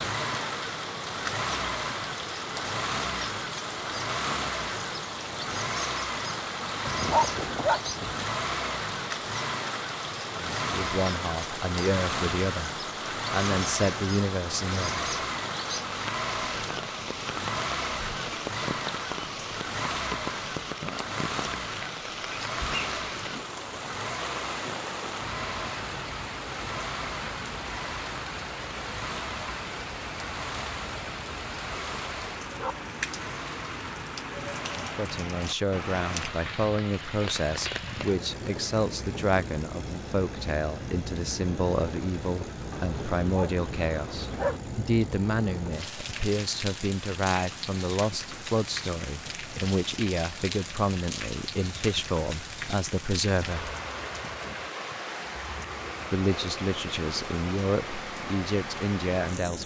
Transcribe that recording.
with one half and the earth with the other, and then set the universe in order. Footing on sure ground by following a process which exalts the dragon of the folktale into the symbol of evil and primordial chaos. Indeed, the Manu myth appears to have been derived from the lost flood story, in which Ea figured prominently in fish form as the preserver. Religious literatures in Europe, Egypt, India and elsewhere